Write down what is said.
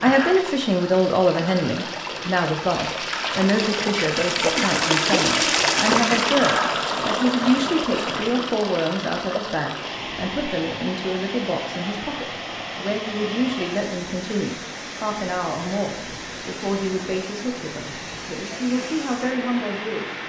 I have been fishing with old Oliver Henley, now with Bob, a noted fisher both for trout and salmon, and have observed that he would usually take 3 or 4 worms out of his bag and put them into a little box in his pocket, where he would usually let them continue half an hour or more before he would bait his hook with them. So you see how very humble he is.